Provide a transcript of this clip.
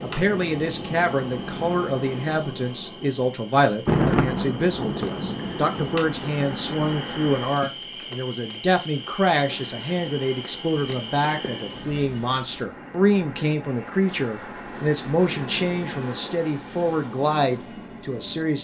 Apparently in this cavern, the color of the inhabitants is ultraviolet, and hence invisible to us. Dr. Bird's hand swung through an arc, and there was a deafening crash as a hand grenade exploded on the back of the fleeing monster. A scream came from the creature, and its motion changed from a steady forward glide to a series